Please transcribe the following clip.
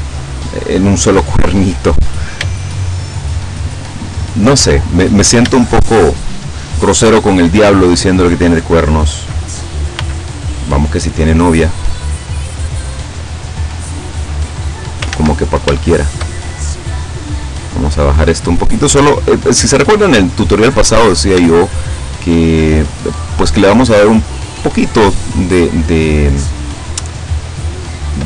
en un solo cuernito. No sé, me siento un poco grosero con el diablo diciéndole que tiene cuernos. Vamos, que si tiene novia, como que para cualquiera. Vamos a bajar esto un poquito. Solo, si se recuerdan, en el tutorial pasado decía yo que pues que le vamos a dar un poquito de